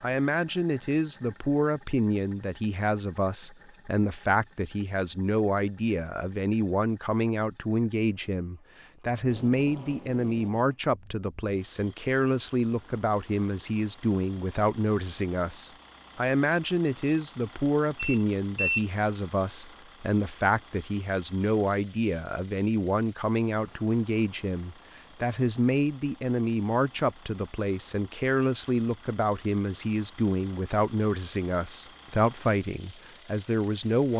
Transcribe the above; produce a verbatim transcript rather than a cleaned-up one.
I imagine it is the poor opinion that he has of us, and the fact that he has no idea of any one coming out to engage him, that has made the enemy march up to the place and carelessly look about him as he is doing without noticing us. I imagine it is the poor opinion that he has of us, and the fact that he has no idea of any one coming out to engage him, that has made the enemy march up to the place and carelessly look about him as he is doing without noticing us, without fighting, as there was no one